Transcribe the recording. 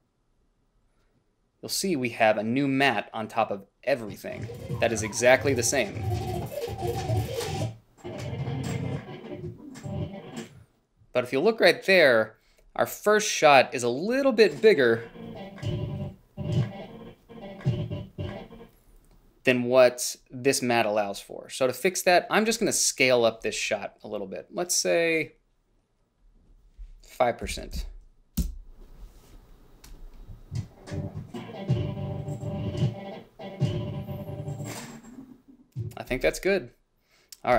You'll see we have a new mat on top of everything that is exactly the same. But if you look right there, our first shot is a little bit bigger than what this mat allows for. So to fix that, I'm just going to scale up this shot a little bit. Let's say 5%. I think that's good.